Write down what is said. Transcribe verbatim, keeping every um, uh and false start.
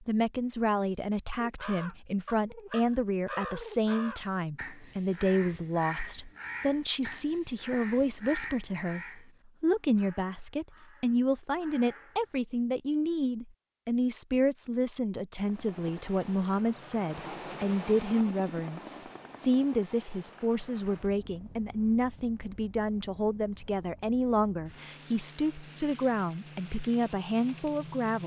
The Meccans rallied and attacked him in front and the rear at the same time, and the day was lost. Then she seemed to hear a voice whisper to her, "Look in your basket, and you will find in it everything that you need." And these spirits listened attentively to what Muhammad said and did him reverence. It seemed as if his forces were breaking and that nothing could be done to hold them together any longer. He stooped to the ground and picking up a handful of gravel